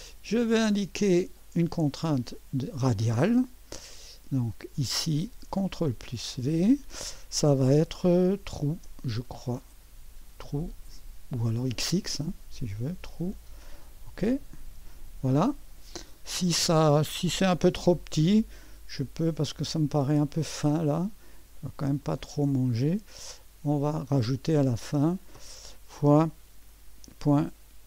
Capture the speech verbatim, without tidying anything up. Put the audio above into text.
Je vais indiquer une contrainte radiale. Donc ici, contrôle plus V, ça va être trou, je crois. Trou, ou alors X X, hein, si je veux, trou. Ok, voilà. Si, ça, si c'est un peu trop petit, je peux, parce que ça me paraît un peu fin là, je vais quand même pas trop manger, on va rajouter à la fin fois point